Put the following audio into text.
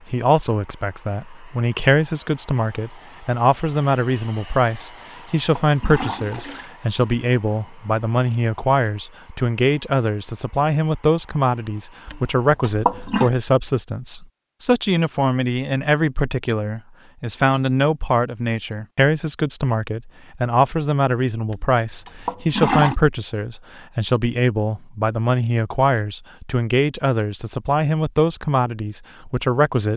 He also expects that, when he carries his goods to market and offers them at a reasonable price, he shall find purchasers, and shall be able, by the money he acquires, to engage others to supply him with those commodities which are requisite for his subsistence. Such uniformity in every particular is found in no part of nature. Carries his goods to market and offers them at a reasonable price, he shall find purchasers, and shall be able, by the money he acquires, to engage others to supply him with those commodities which are requisite